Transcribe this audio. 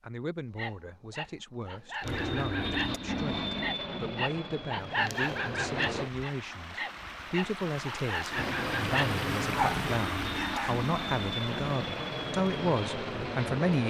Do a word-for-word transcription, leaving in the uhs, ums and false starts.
and the ribbon border was at its worst when its lines were not straight, but waved about in weak and silly insinuations. Beautiful as it is, and valuable as a cut flower, I will not have it in the garden, though it was, and for many